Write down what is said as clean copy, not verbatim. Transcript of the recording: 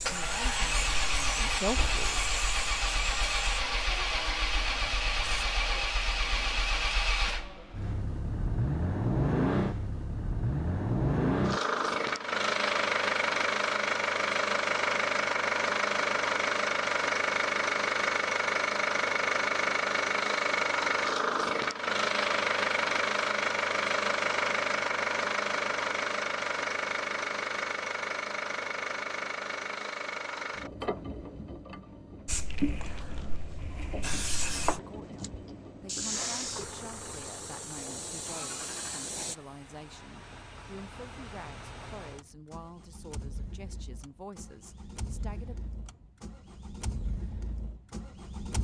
Nope. Who in filthy rags, clothes, and wild disorders of gestures and voices staggered